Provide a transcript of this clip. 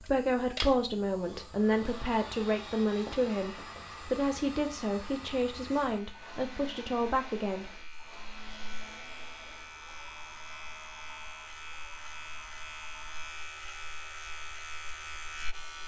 Burgo had paused a moment, and then prepared to rake the money to him; but as he did so he changed his mind, and pushed it all back again.